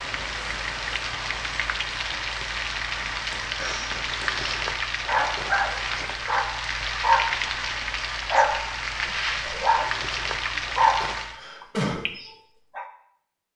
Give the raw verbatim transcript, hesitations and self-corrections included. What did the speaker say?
(no speech)